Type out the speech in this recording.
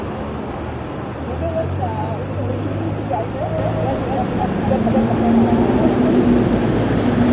(no speech)